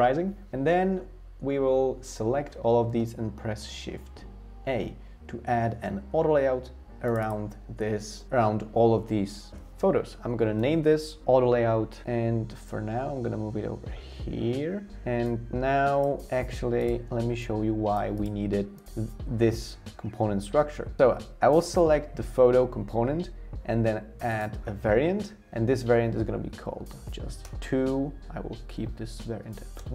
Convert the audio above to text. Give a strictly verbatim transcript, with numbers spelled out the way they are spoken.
Rising, and then we will select all of these and press Shift A to add an auto layout around this, around all of these photos. I'm gonna name this auto layout, and for now I'm gonna move it over here. And now actually let me show you why we needed this component structure. So I will select the photo component and then add a variant, and this variant is going to be called just two. I will keep this variant at